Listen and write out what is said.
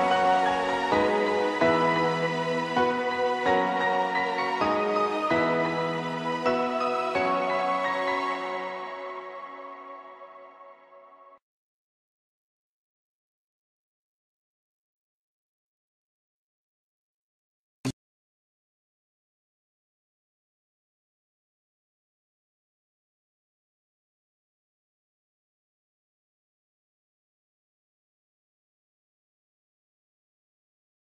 (no speech)